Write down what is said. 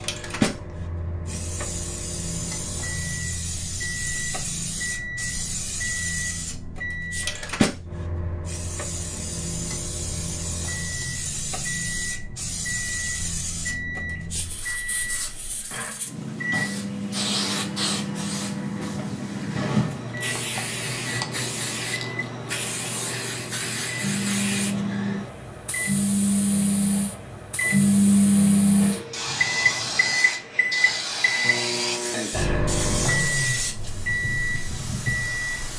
(no speech)